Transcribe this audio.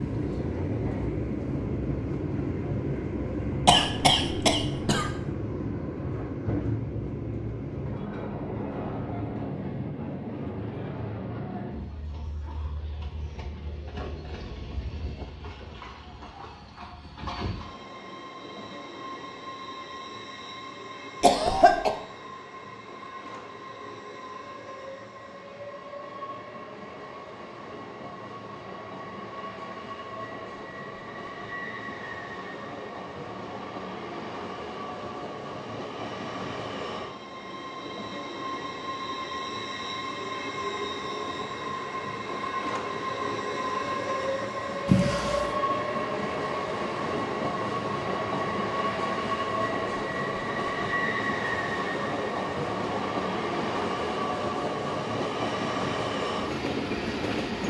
(no speech)